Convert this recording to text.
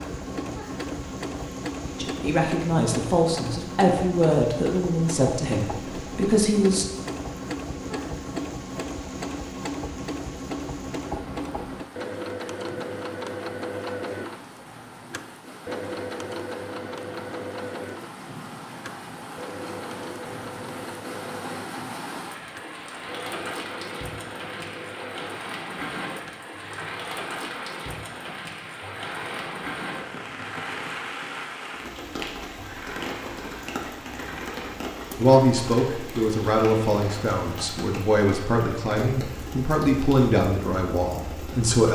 He recognised the falseness of every word that the woman said to him, because he was... While he spoke, there was a rattle of falling stones, where the boy was partly climbing and partly pulling down the dry wall, and so